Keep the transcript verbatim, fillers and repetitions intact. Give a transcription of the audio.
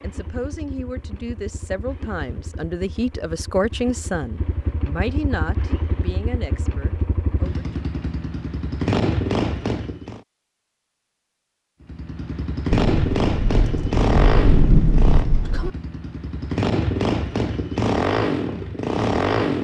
And supposing he were to do this several times under the heat of a scorching sun, might he not, being an expert, over